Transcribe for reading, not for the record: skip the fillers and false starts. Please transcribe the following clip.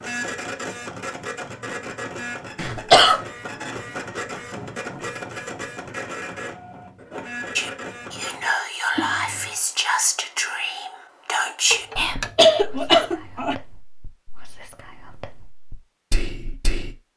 (no speech)